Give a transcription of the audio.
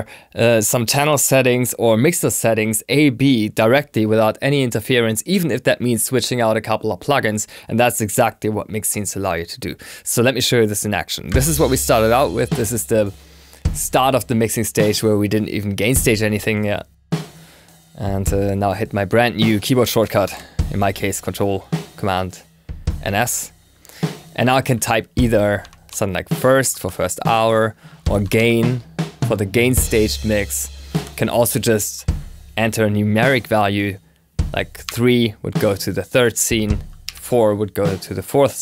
some channel settings or mixer settings A/B directly without any interference, even if that means switching out a couple of plugins. And that's exactly what mix scenes allow you to do. So let me show you this in action. This is what we started out with. This is the start of the mixing stage where we didn't even gain stage anything yet. And now I hit my brand new keyboard shortcut, in my case Control Command and S. And now I can type either something like first for first hour or gain for the gain staged mix. Can also just enter a numeric value, like 3 would go to the third scene, 4 would go to the fourth